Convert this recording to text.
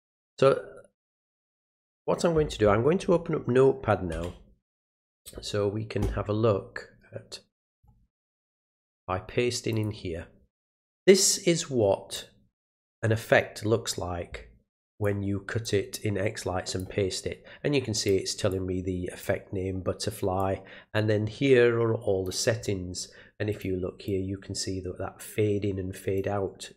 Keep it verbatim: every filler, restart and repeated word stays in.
So what I'm going to do, I'm going to open up Notepad now so we can have a look at by pasting in here. This is what an effect looks like when you cut it in X-Lights and paste it, and you can see it's telling me the effect name butterfly, and then here are all the settings, and if you look here you can see that that fade in and fade out